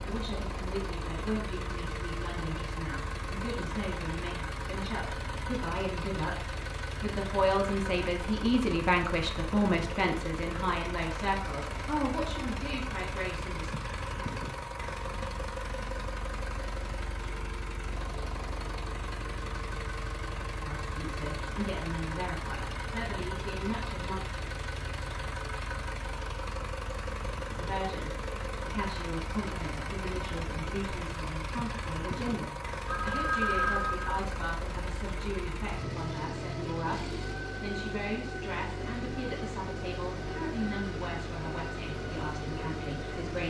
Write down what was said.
which I think completely, there won't be for me to leave London just now. And goodness knows when we may have to finish up. Goodbye and good luck. With the foils and sabres, he easily vanquished the foremost fencers in high and low circles. Oh, what shall we do? Cried Grace in despair. And get them verified. Beverly was being much of my version. The cashier was confident that his initials and details were uncomfortable and genuine. I hope Julia Crosby's ice bath will have a subduing effect upon her, said Laura. Then she rose, dressed, and appeared at the supper table, apparently none the worse for her wetting, the art in Kathleen. His brain